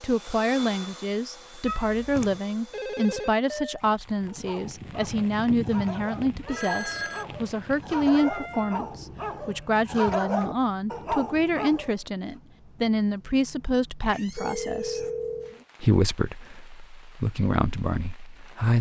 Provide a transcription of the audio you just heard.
to acquire languages, departed or living, in spite of such obstinacies as he now knew them inherently to possess, was a Herculean performance, which gradually led him on to a greater interest in it than in the presupposed patent process. He whispered, looking round to Barney.